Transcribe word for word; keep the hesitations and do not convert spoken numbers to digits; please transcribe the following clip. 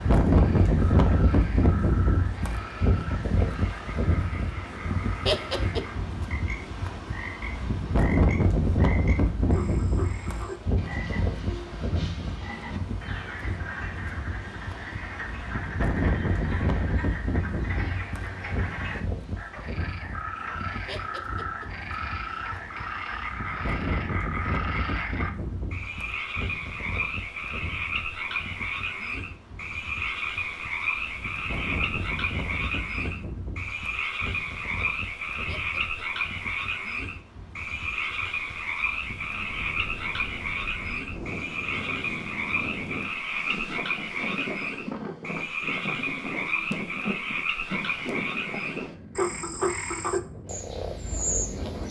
(no speech)